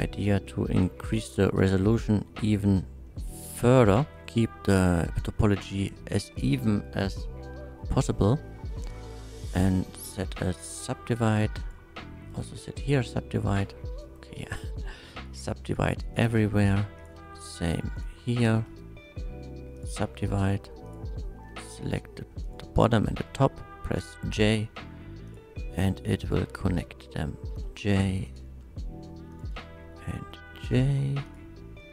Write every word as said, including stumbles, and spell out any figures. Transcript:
idea to increase the resolution even further, keep the topology as even as possible, and set a subdivide. Also set here subdivide. Okay, yeah. Subdivide everywhere. Same here. Subdivide. Select the, the bottom and the top. Press J, and it will connect them. J and J.